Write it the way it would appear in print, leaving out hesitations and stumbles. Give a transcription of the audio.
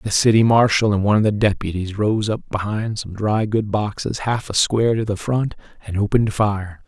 The city marshal and one of the deputies rose up behind some dry goods boxes half a square to the front and opened fire.